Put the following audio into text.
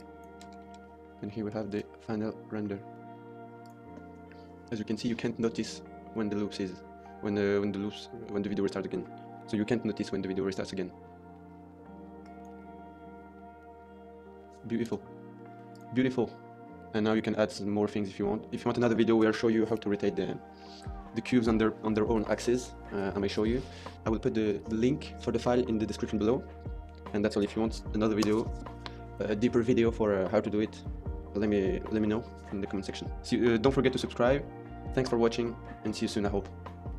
and here we have the final render. As you can see, you can't notice when the loop is when the video restarts again. So you can't notice when the video restarts again. Beautiful, beautiful. And now you can add some more things if you want. If you want another video where I show you how to rotate the cubes on their own axes, I may show you. I will put the link for the file in the description below. And that's all. If you want another video, a deeper video for how to do it, let me know in the comment section. Don't forget to subscribe. Thanks for watching, and see you soon, I hope.